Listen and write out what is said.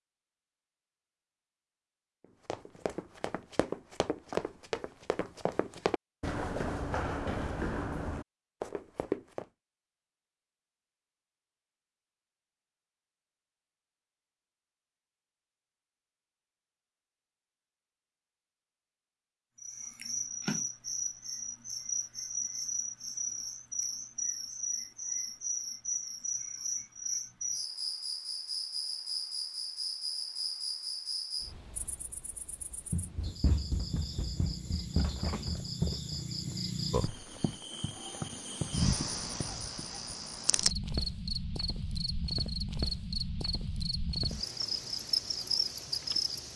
(no speech)